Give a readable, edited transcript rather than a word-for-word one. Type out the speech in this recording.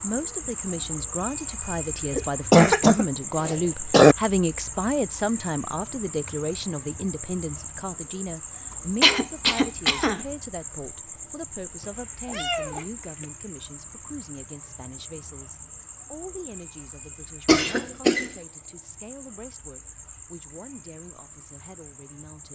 Most of the commissions granted to privateers by the French government of Guadeloupe, having expired sometime after the declaration of the independence of Cartagena, many of the privateers repaired to that port for the purpose of obtaining from the new government commissions for cruising against Spanish vessels. All the energies of the British were now concentrated to scale the breastwork, which one daring officer had already mounted.